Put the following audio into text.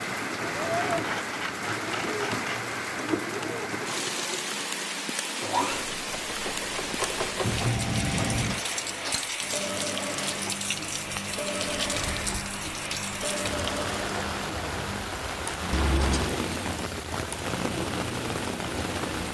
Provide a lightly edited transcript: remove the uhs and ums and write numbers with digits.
(no speech)